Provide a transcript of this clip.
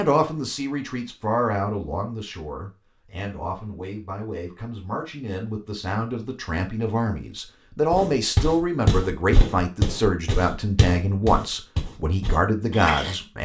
And often the sea retreats far out along the shore, and often wave by wave comes marching in with the sound of the tramping of armies, that all may still remember the great fight that surged about Tintaggon once when he guarded the gods